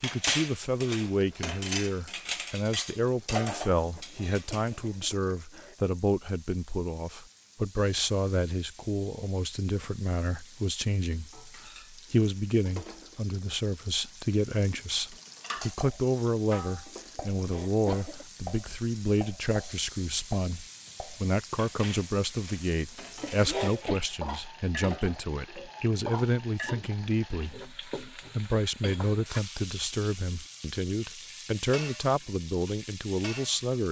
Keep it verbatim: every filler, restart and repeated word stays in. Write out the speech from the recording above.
He could see the feathery wake in her rear, and as the aeroplane fell he had time to observe that a boat had been put off. But Bryce saw that his cool, almost indifferent manner was changing. He was beginning, under the surface, to get anxious. He clicked over a lever, and with a roar the big three-bladed tractor screw spun. "When that car comes abreast of the gate, ask no questions and jump into it." He was evidently thinking deeply, and Bryce made no attempt to disturb him. Continued, "And turn the top of the building into a little snuggery.